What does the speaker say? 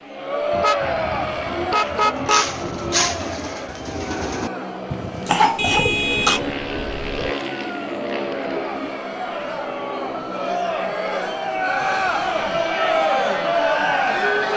(no speech)